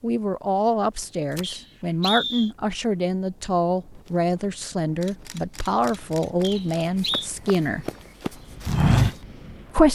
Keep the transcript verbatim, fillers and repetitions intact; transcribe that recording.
We were all upstairs when Martin ushered in the tall, rather slender, but powerful old man Skinner.